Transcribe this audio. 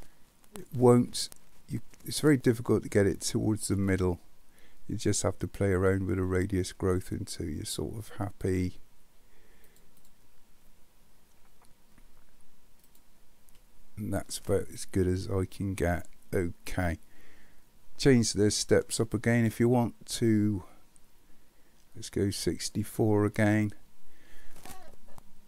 it won't. It's very difficult to get it towards the middle. You just have to play around with a radius growth until you're sort of happy. And that's about as good as I can get. Okay. Change the steps up again if you want to. Let's go 64 again.